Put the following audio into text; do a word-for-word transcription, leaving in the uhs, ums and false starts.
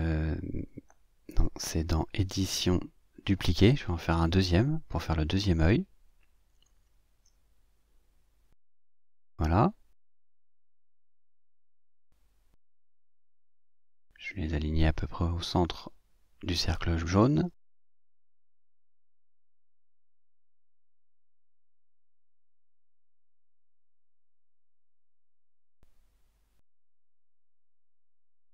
Euh, c'est dans édition dupliquer. Je vais en faire un deuxième pour faire le deuxième œil. Voilà. Je vais les aligner à peu près au centre du cercle jaune.